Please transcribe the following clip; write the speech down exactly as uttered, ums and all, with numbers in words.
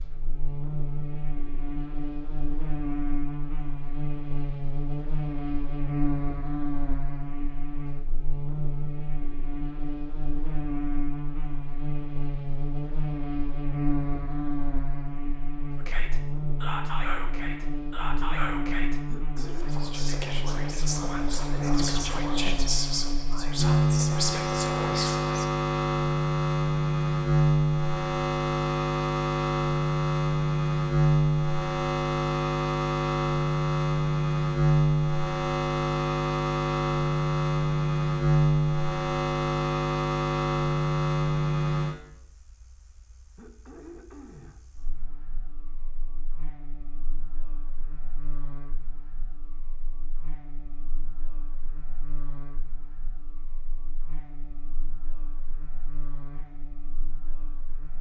(no speech)